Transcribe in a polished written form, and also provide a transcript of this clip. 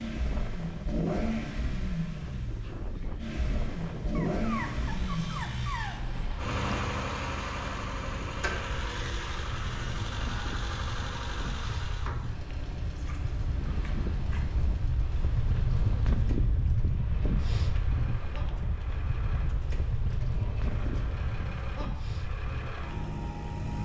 (no speech)